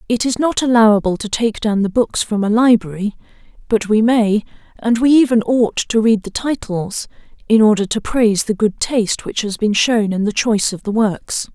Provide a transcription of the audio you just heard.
It is not allowable to take down the books from a library, but we may, and we even ought to read the titles, in order to praise the good taste which has been shown in the choice of the works.